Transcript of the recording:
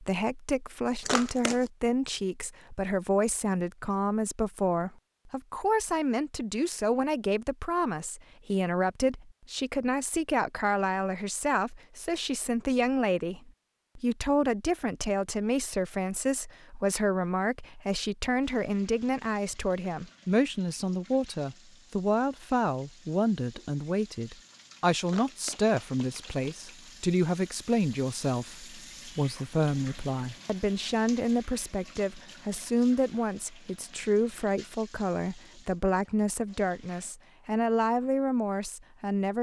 The hectic flushed into her thin cheeks, but her voice sounded calm as before. "Of course I meant to do so when I gave the promise," he interrupted. She could not seek out Carlyle herself, so she sent the young lady. "You told a different tale to me, Sir Francis," was her remark, as she turned her indignant eyes toward him. Motionless on the water, the wild fowl wondered and waited. "I shall not stir from this place till you have explained yourself," was the firm reply. Had been shunned in the perspective, assumed at once its true frightful color, the blackness of darkness, and a lively remorse, a never